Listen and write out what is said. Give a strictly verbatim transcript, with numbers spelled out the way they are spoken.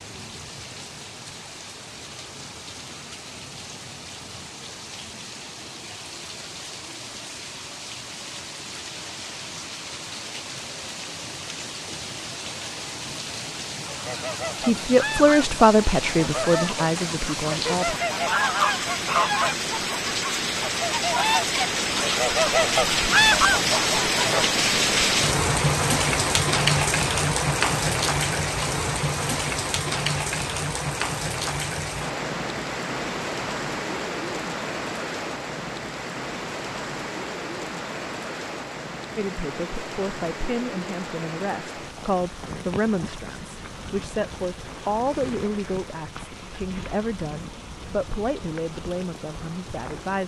He flourished Father Petri before the eyes of the people in all time. Paper put forth by Pym and Hampden and the rest, called the Remonstrance, which set forth all the illegal acts the king had ever done, but politely laid the blame of them on his bad advisers.